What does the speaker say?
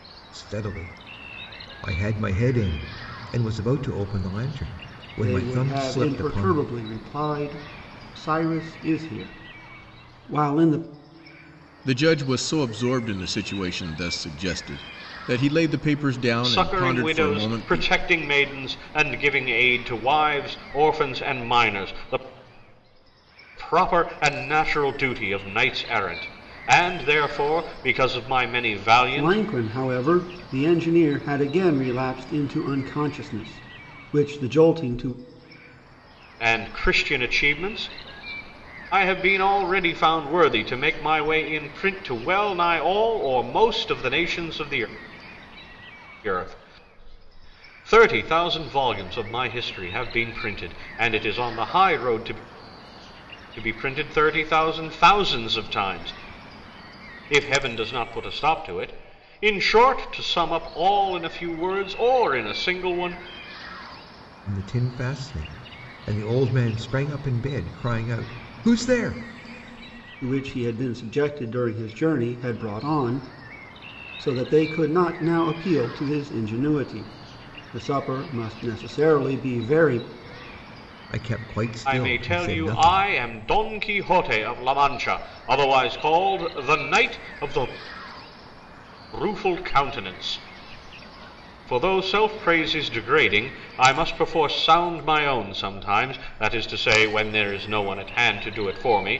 Steadily. I had my head in, and was about to open the lantern, when my thumb slipped upon... imperturbably replied, Cyrus is here. While in the judge was so absorbed in the situation thus suggested that he laid the papers down and pondered widows, for a moment. Protecting maidens, and giving aid to wives, orphans, and minors, the proper and natural duty of knights errant. And therefore, because of my many valiant... Langren, however, the engineer had again relapsed into unconsciousness, which the jolting to... and Christian achievements, I have been already found worthy to make my way in print to well nigh all or most of the nations of the earth. 30,000 volumes of my history have been printed, and it is on the high road to be printed 30,000 thousands of times, if heaven does not put a stop to it. In short, to sum up all in a few words, or in a single one... And the tin fastening, and the old man sprang up in bed, crying out, "Who's there?" To which he had been subjected during his journey had brought on, so that they could not now appeal to his ingenuity. The supper must necessarily be very... I kept quite still. I may tell you, nothing. I am Don Quixote of La Mancha, otherwise called the Knight of the Rueful Countenance. For though self-praise is degrading, I must perforce sound my own sometimes, that is to say, when there is no one at hand to do it for me.